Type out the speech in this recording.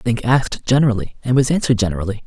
Think asked generally and was answered generally.